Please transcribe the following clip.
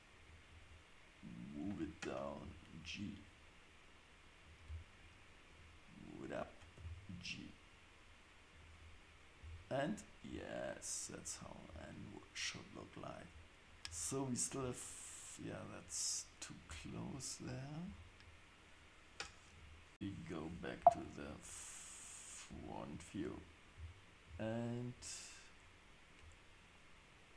Move it down, G. Move it up, G. And yes, that's how N should look like. So we still have, yeah, that's too close there. We go back to the front view and